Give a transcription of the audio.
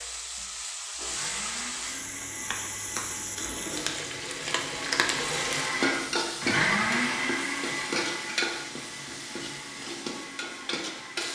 (no speech)